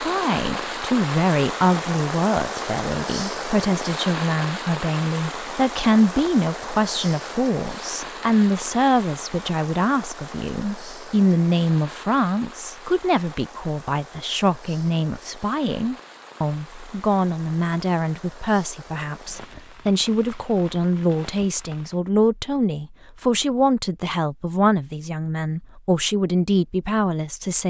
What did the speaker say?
"Why, 2 very ugly words, fair lady," protested Chauvelin urbanely. "There can be no question of force, and the service which I would ask of you, in the name of France, could never be called by the shocking name of spying." Gone on a mad errand with Percy, perhaps. Then she would have called on Lord Hastings or Lord Tony, for she wanted the help of one of these young men, or she would indeed be powerless to say